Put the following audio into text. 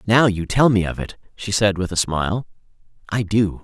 "Now you tell me of it," she said with a smile. "I do,"